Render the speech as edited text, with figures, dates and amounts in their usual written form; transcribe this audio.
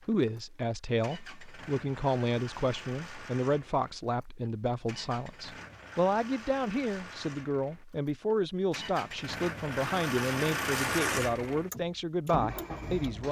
"Who is?" asked Hale, looking calmly at his questioner, and the Red Fox lapsed into baffled silence. "Well, I get down here," said the girl, and before his mule stopped, she slid from behind him and made for the gate without a word of thanks or goodbye. "Ladies,